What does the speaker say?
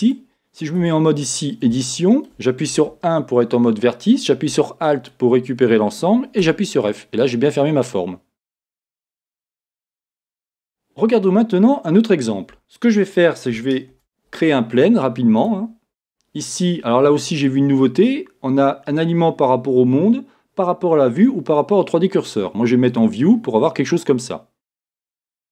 ici. Si je me mets en mode ici, édition, j'appuie sur 1 pour être en mode vertice, j'appuie sur Alt pour récupérer l'ensemble, et j'appuie sur F. Et là, j'ai bien fermé ma forme. Regardons maintenant un autre exemple. Ce que je vais faire, c'est que je vais créer un plane rapidement. Ici, alors là aussi, j'ai vu une nouveauté. On a un aliment par rapport au monde, par rapport à la vue ou par rapport au 3D curseur. Moi, je vais mettre en View pour avoir quelque chose comme ça.